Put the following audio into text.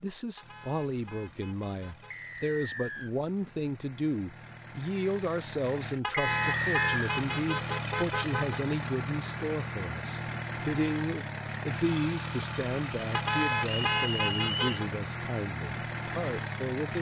This is folly, broke in Maia. There is but one thing to do. Yield ourselves and trust to fortune, if indeed fortune has any good in store for us. Bidding the bees to stand back, he advanced alone and greeted us kindly. For with